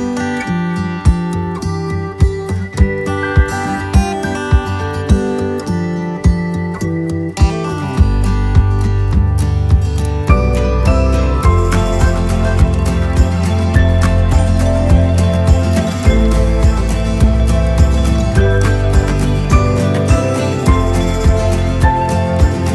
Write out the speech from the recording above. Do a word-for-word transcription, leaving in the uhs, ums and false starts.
(no speech)